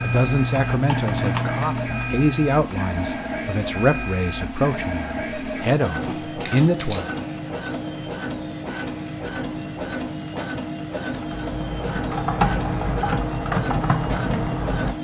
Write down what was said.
A dozen Sacramentos had caught hazy outlines of its rep rays approaching them, head on, in the twilight.